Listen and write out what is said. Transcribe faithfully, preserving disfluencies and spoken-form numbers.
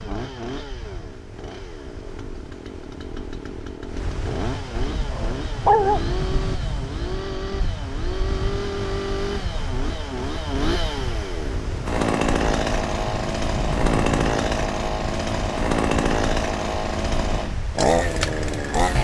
(no speech)